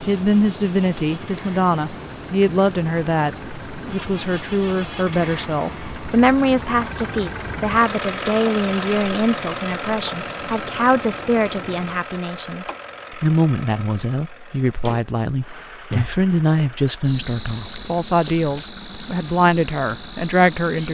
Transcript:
He had been his divinity, his Madonna. He had loved in her that which was her truer, her better self. The memory of past defeats, the habit of daily enduring insult and oppression, had cowed the spirit of the unhappy nation. "In a moment, mademoiselle," he replied lightly. "My friend and I have just finished our talk." False ideals had blinded her and dragged her into